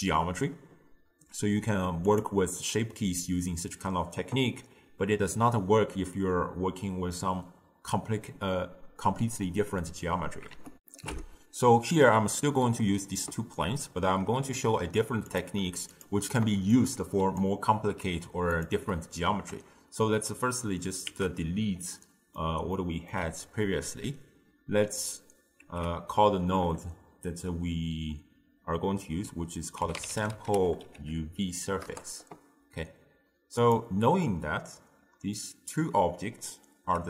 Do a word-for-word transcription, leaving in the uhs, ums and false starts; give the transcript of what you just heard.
geometry. So you can work with shape keys using such kind of technique, but it does not work if you're working with some complex, uh, completely different geometry. So here I'm still going to use these two planes, but I'm going to show a different techniques which can be used for more complicated or different geometry. So let's firstly just uh, delete uh, what we had previously. Let's uh, call the node that uh, we are going to use, which is called sample U V surface. Okay. So knowing that these two objects are the